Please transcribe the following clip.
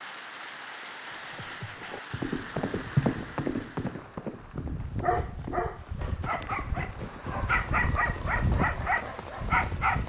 (no speech)